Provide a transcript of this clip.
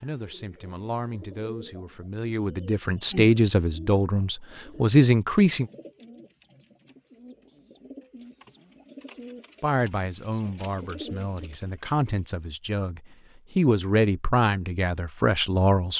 Another symptom alarming to those who were familiar with the different stages of his doldrums was his increasing inspired by his own barbarous melodies and the contents of his jug. He was ready primed to gather fresh laurels